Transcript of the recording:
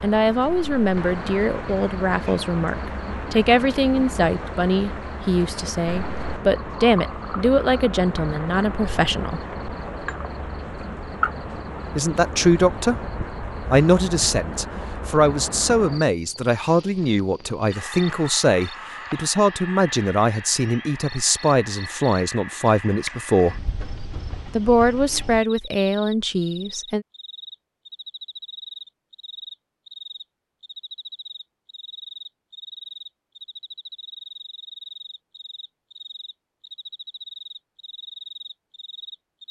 and I have always remembered dear old Raffles' remark. "Take everything in sight, Bunny," he used to say, "but damn it, do it like a gentleman, not a professional." Isn't that true, Doctor? I nodded assent, for I was so amazed that I hardly knew what to either think or say. It was hard to imagine that I had seen him eat up his spiders and flies not 5 minutes before. The board was spread with ale and cheese, and